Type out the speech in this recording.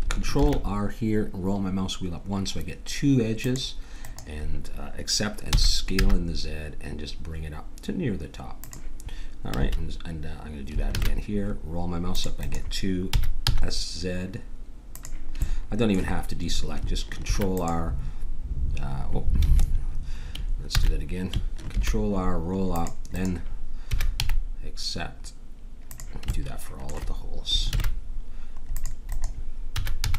Control R here, roll my mouse wheel up one so I get 2 edges, and accept and scale in the Z and just bring it up to near the top. All right, and I'm going to do that again here. Roll my mouse up, I get 2 SZ. I don't even have to deselect, just Control R. Let's do that again. Control R, roll up, then accept. Do that for all of the holes.